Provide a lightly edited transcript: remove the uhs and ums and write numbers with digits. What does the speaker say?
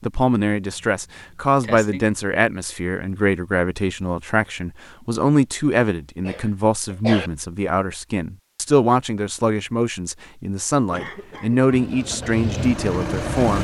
The pulmonary distress caused by the denser atmosphere and greater gravitational attraction was only too evident in the convulsive movements of the outer skin. Still watching their sluggish motions in the sunlight and noting each strange detail of their form,